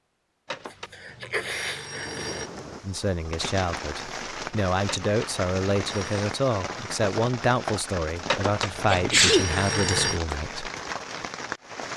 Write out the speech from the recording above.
Concerning his childhood, no anecdotes are related of him at all, except one doubtful story about a fight which he had with a schoolmate.